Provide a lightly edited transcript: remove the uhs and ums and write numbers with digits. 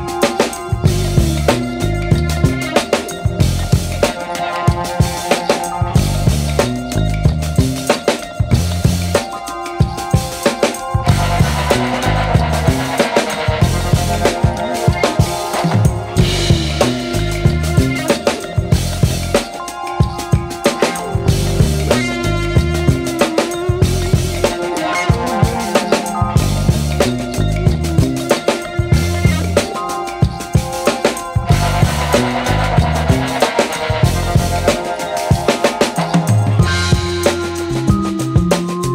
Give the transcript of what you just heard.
(no speech)